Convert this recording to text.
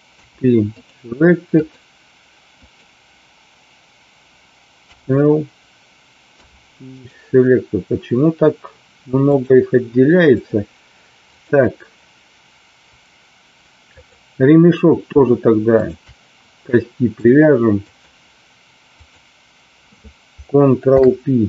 P selected, L и selected. Почему так много их отделяется? Так, ремешок тоже тогда к кости привяжем. Ctrl-P.